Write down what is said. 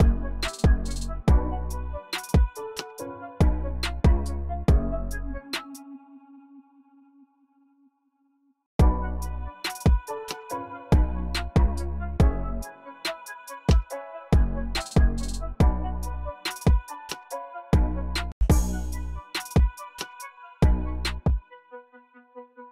(no speech)